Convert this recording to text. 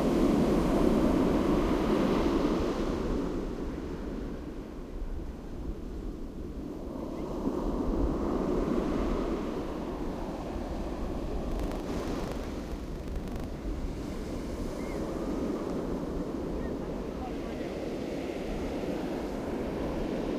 (no speech)